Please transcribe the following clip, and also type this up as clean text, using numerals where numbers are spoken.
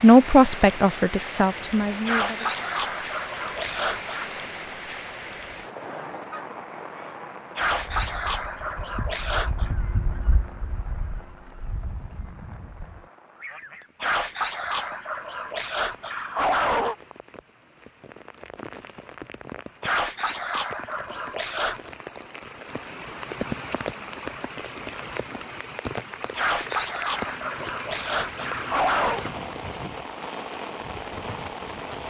No prospect offered itself to my view.